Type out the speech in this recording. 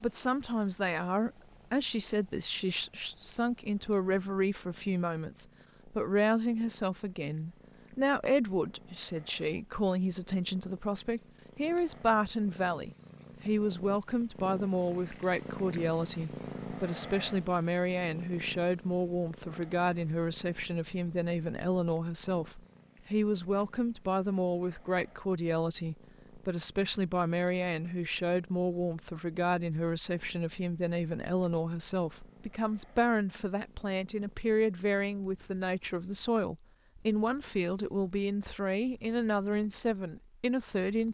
But sometimes they are. As she said this, she sunk into a reverie for a few moments, but rousing herself again. "Now, Edward," said she, calling his attention to the prospect, "here is Barton Valley." He was welcomed by them all with great cordiality, but especially by Marianne, who showed more warmth of regard in her reception of him than even Eleanor herself. He was welcomed by them all with great cordiality, but especially by Marianne, who showed more warmth of regard in her reception of him than even Eleanor herself. Becomes barren for that plant in a period varying with the nature of the soil. In one field it will be in 3, in another in 7, in a third in